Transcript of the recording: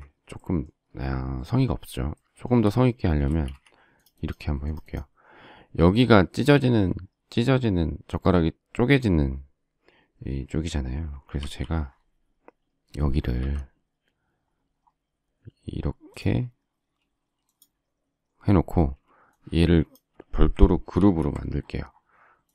조금 성의가 없죠. 조금 더 성의있게 하려면 이렇게 한번 해볼게요. 여기가 찢어지는 젓가락이 쪼개지는 이 쪽이잖아요. 그래서 제가 여기를 이렇게 해놓고 얘를 별도로 그룹으로 만들게요.